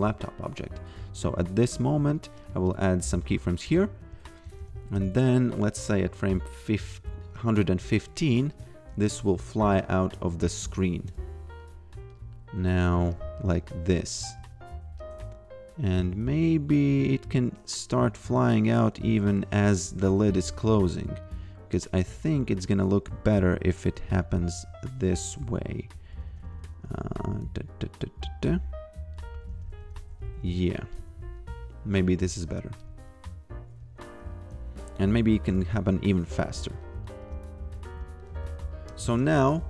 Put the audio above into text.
laptop object. So at this moment, I will add some keyframes here. And then let's say at frame 115, this will fly out of the screen. Now, like this. And maybe it can start flying out even as the lid is closing, because I think it's gonna look better if it happens this way. Yeah, maybe this is better. And maybe it can happen even faster. So now